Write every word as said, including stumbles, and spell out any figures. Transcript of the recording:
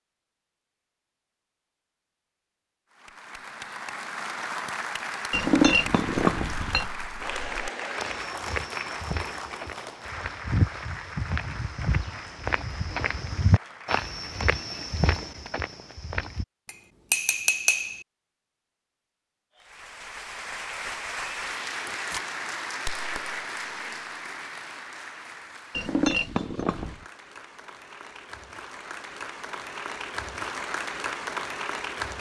(no speech)